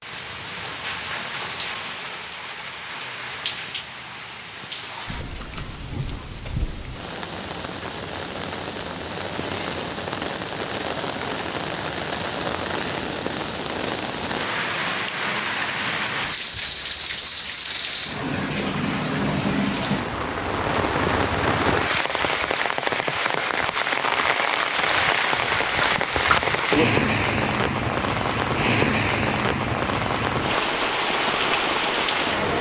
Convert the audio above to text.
(no speech)